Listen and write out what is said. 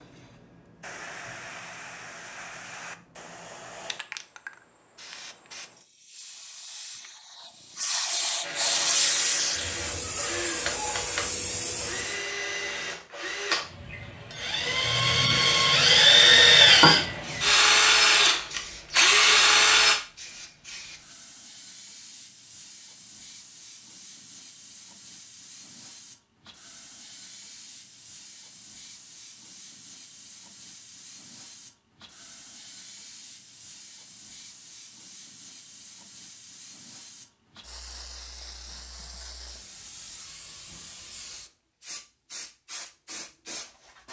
(no speech)